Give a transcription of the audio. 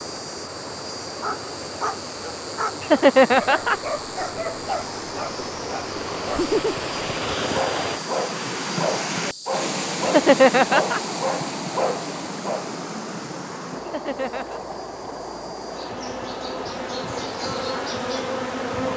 (no speech)